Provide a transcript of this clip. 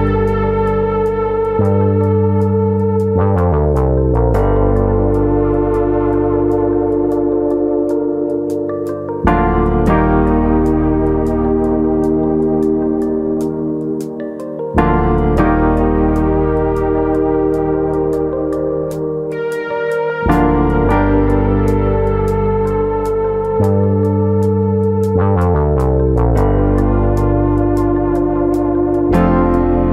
(no speech)